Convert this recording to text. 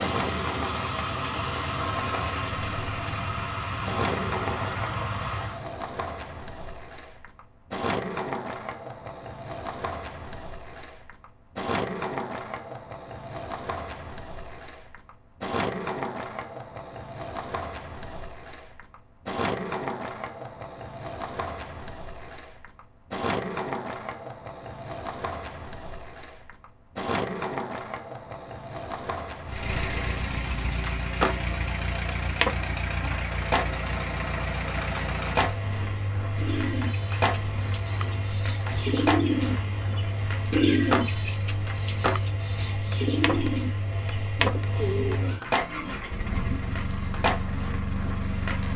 (no speech)